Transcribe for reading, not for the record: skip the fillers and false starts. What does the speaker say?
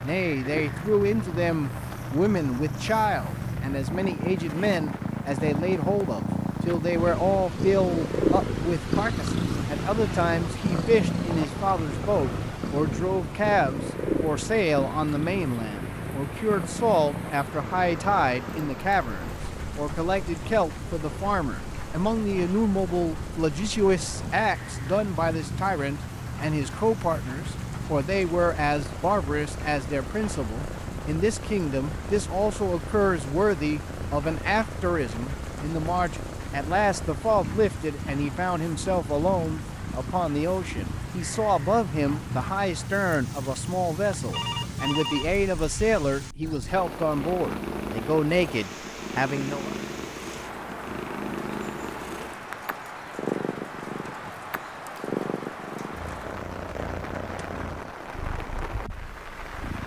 Nay, they threw into them women with child, and as many aged men as they laid hold of, till they were all filled up with carcasses. At other times he fished in his father's boat, or drove calves for sale on the mainland, or cured salt after high tide in the caverns, or collected kelp for the farmer. Among the innumerable flagitious acts done by this tyrant and his co-partners, for they were as barbarous as their principal, in this kingdom, this also occurs worthy of an aphorism in the margin. At last the fog lifted, and he found himself alone upon the ocean. He saw above him the high stern of a small vessel, and with the aid of a sailor he was helped on board. They go naked, having no...